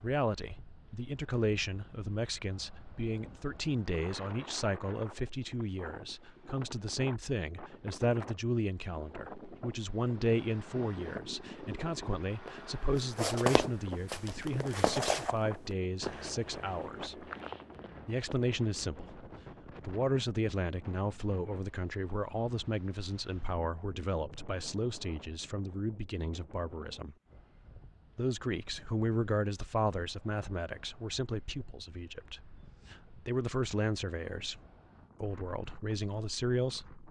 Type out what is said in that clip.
Reality: the intercalation of the Mexicans being 13 days on each cycle of 52 years comes to the same thing as that of the Julian calendar, which is 1 day in 4 years, and consequently supposes the duration of the year to be 365 days, 6 hours. The explanation is simple. The waters of the Atlantic now flow over the country where all this magnificence and power were developed by slow stages from the rude beginnings of barbarism. Those Greeks, whom we regard as the fathers of mathematics, were simply pupils of Egypt. They were the first land surveyors, Old World, raising all the cereals,